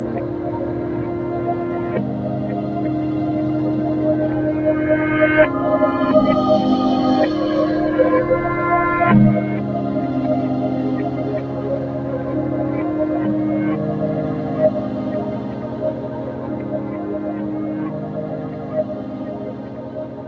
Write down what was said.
(no speech)